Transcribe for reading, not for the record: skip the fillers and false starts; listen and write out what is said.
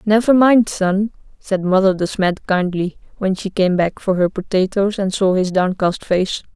"Never mind, son," said Mother De Smet kindly when she came back for her potatoes and saw his downcast face.